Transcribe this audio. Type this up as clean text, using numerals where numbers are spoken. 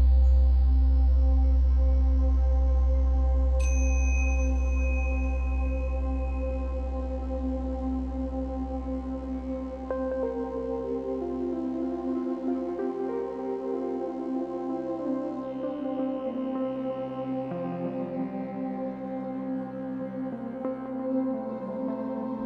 (no speech)